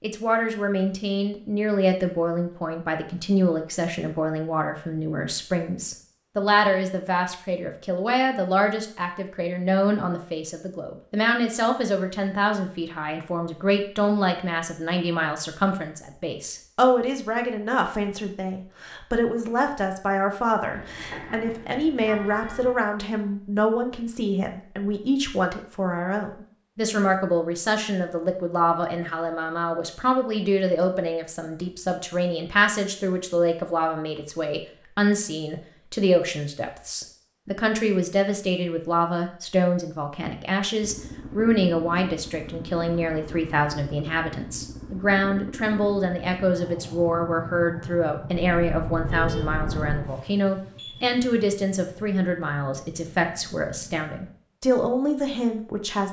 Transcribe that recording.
Its waters were maintained nearly at the boiling point by the continual accession of boiling water from numerous springs. The latter is the vast crater of Kilauea, the largest active crater known on the face of the globe. The mountain itself is over 10,000 feet high and forms a great dome-like mass of 90 miles circumference at base. "Oh, it is ragged enough," answered they, "but it was left us by our father, and if any man wraps it around him, no one can see him, and we each want it for our own." This remarkable recession of the liquid lava in Halemaumau was probably due to the opening of some deep subterranean passage through which the lake of lava made its way, unseen, to the ocean's depths. The country was devastated with lava, stones, and volcanic ashes, ruining a wide district and killing nearly 3,000 of the inhabitants. The ground trembled, and the echoes of its roar were heard throughout an area of 1,000 miles around the volcano, and to a distance of 300 miles, its effects were astounding. "Still only the hymn which has